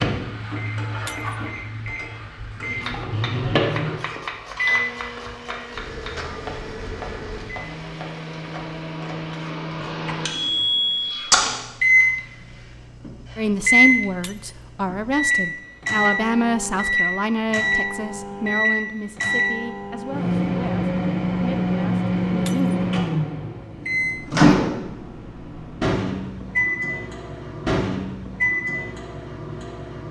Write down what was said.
Wearing the same words are arrested. Alabama, South Carolina, Texas, Maryland, Mississippi, as well as the West, Midwest, and New England.